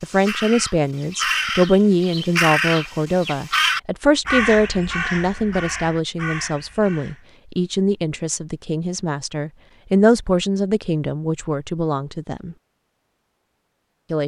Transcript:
The French and the Spaniards, d'Aubigny and Gonzalo of Cordova, at first gave their attention to nothing but establishing themselves firmly, each in the interests of the king his master, in those portions of the kingdom which were to belong to them.